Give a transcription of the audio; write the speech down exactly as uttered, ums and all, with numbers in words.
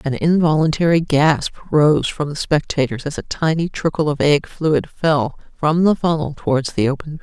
An involuntary gasp rose from the spectators as a tiny trickle of egg fluid fell from the funnel towards the open